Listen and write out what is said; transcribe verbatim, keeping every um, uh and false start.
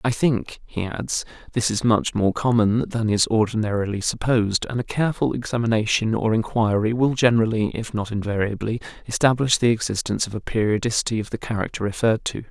I think, he adds, this is much more common than is ordinarily supposed, and a careful examination or inquiry will generally, if not invariably, establish the existence of a periodicity of the character referred to.